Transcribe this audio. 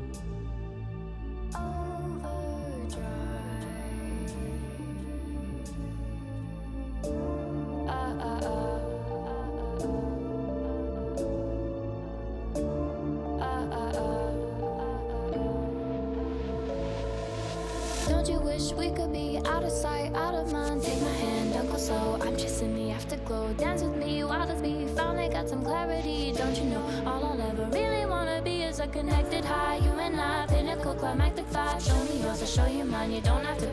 Don't you wish we could be out of sight, out of mind? Take my hand, don't go slow, I'm chasing the afterglow. Dance with me, wild as me, finally got some clarity. Don't you know, all I'll ever really wanna be is a connected high. You and I, pinnacle, climactic vibe. Show me yours, I'll show you mine, you don't have to